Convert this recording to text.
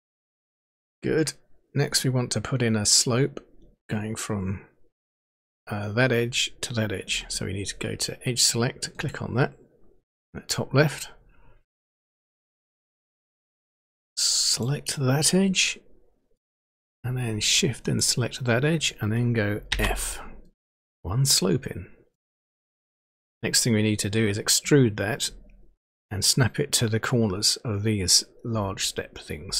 Good. Next we want to put in a slope going from that edge to that edge. So we need to go to Edge Select, click on that at top left. Select that edge, and then Shift and select that edge, and then go F. One slope in. Next thing we need to do is extrude that and snap it to the corners of these large step things.